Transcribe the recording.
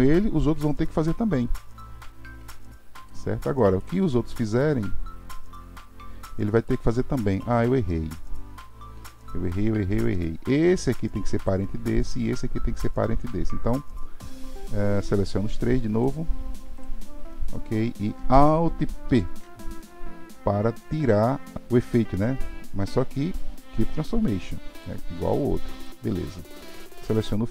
ele, os outros vão ter que fazer também. Certo? Agora, o que os outros fizerem, ele vai ter que fazer também. Ah, eu errei. Eu errei. Esse aqui tem que ser parente desse e esse aqui tem que ser parente desse. Então, seleciono os três de novo. Ok? E Alt P para tirar o efeito, né? Mas só que Keep Transformation, né? Igual ao outro. Beleza. Seleciono